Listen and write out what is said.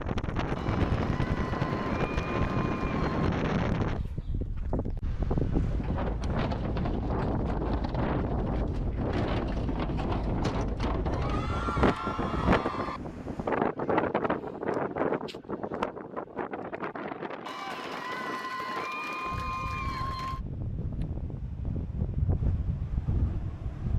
(no speech)